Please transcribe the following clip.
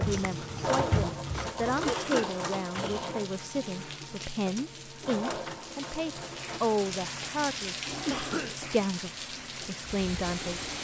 remembered quite well that on the table round which they were sitting were pens, ink, and paper. "Oh, the heartless, base scoundrels!" exclaimed Dantès.